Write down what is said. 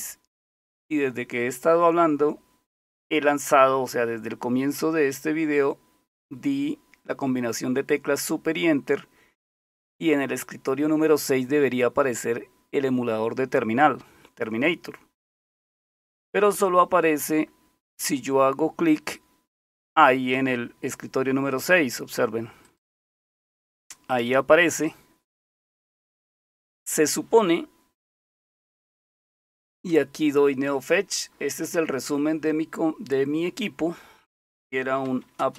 y desde que he estado hablando he lanzado, o sea, desde el comienzo de este video di la combinación de teclas Super y Enter, y en el escritorio número 6 debería aparecer el emulador de Terminator, pero solo aparece si yo hago clic ahí en el escritorio número 6. Observen, ahí aparece. Se supone, y aquí doy NeoFetch. Este es el resumen de mi equipo, que era un